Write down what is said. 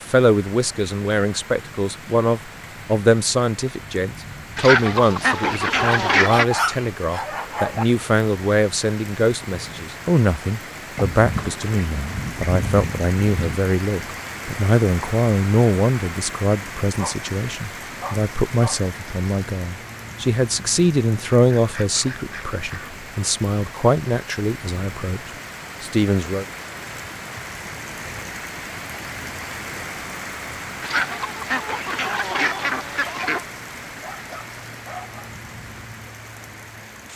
fellow with whiskers and wearing spectacles, one of them scientific gents, told me once that it was a kind of wireless telegraph, that newfangled way of sending ghost messages. Oh, nothing. Her back was to me now, but I felt that I knew her very look. But neither inquiry nor wonder described the present situation, and I put myself upon my guard. She had succeeded in throwing off her secret depression, and smiled quite naturally as I approached. Stevens wrote.